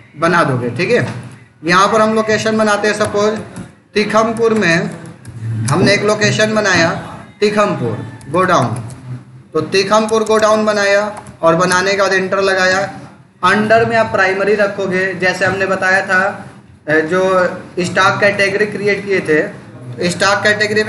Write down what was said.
बना दोगे, ठीक है। यहाँ पर हम लोकेशन बनाते हैं, सपोज तीखमपुर में हमने एक लोकेशन बनाया, तीखमपुर गोडाउन। तो तीखमपुर गोडाउन बनाया और बनाने के बाद इंटर लगाया। अंडर में आप प्राइमरी रखोगे, जैसे हमने बताया था जो स्टॉक कैटेगरी क्रिएट किए थे, स्टॉक कैटेगरी